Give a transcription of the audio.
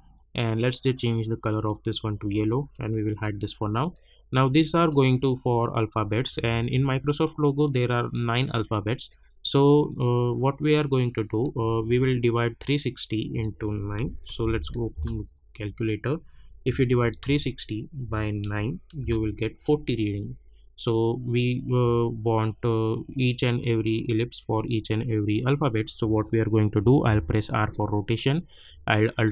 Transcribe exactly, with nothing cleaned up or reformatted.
and let's just change the color of this one to yellow, and we will hide this for now. Now these are going to for alphabets, and in Microsoft logo there are nine alphabets. So uh, what we are going to do, uh, we will divide three hundred sixty into nine. So let's go to calculator. If you divide three hundred sixty by nine, you will get forty reading. So we uh, want uh, each and every ellipse for each and every alphabet. So what we are going to do, I'll press R for rotation. I'll, I'll